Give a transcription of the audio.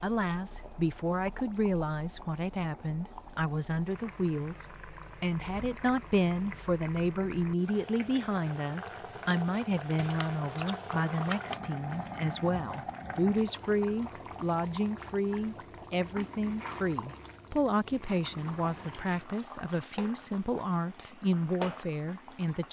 Alas, before I could realize what had happened, I was under the wheels, and had it not been for the neighbor immediately behind us, I might have been run over by the next team as well. Food is free, lodging free, everything free. Full occupation was the practice of a few simple arts in warfare and the